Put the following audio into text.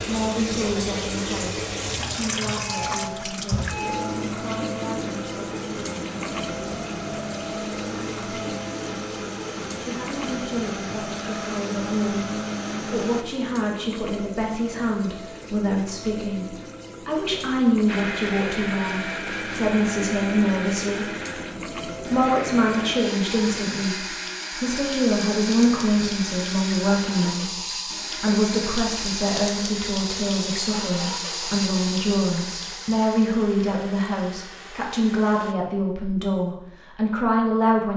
Mauritius offers quite some variety of food and drinks. So I'll be delighted to share this information with you. She had a original Oxford cold of milk, but what she had she put into Betty's hand without speaking. "I wish I knew what you ought to wear," said Mrs. Hill nervously. Margaret's manner changed instantly. Mr. Hill had his own acquaintances long working there, and was depressed with their untold tales of suffering and long endurance. Mary hurried out of the house, catching gladly at the open door, and crying aloud when